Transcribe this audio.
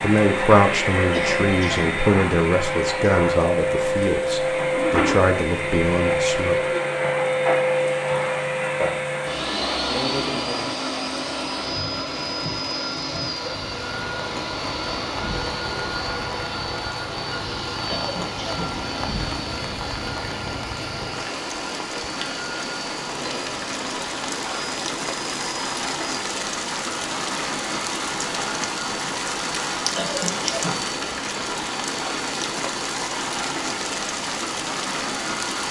The men crouched among the trees and pointed their restless guns out at the fields. They tried to look beyond the smoke.